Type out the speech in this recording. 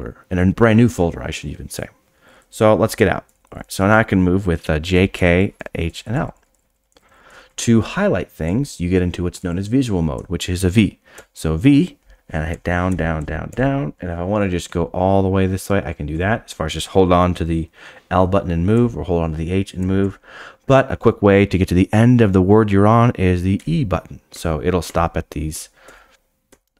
in a brand new folder, I should even say. So let's get out. All right, so now I can move with J, K, H, and L. To highlight things, you get into what's known as visual mode, which is a V. So V, and I hit down, down, down, down. And if I want to just go all the way this way, I can do that. As far as just hold on to the L button and move, or hold on to the H and move. But a quick way to get to the end of the word you're on is the E button. So it'll stop at these